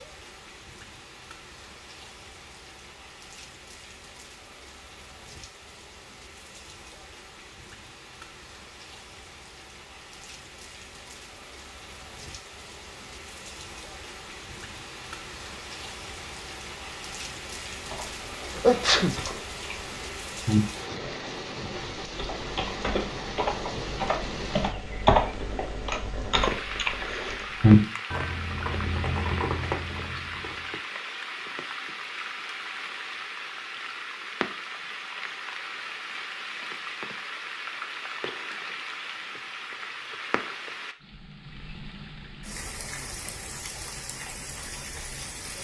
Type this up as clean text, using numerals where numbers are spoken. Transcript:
(no speech)